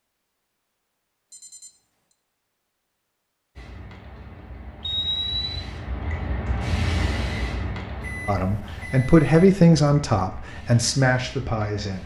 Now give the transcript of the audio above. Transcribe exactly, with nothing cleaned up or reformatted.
Bottom and put heavy things on top and smash the pies in.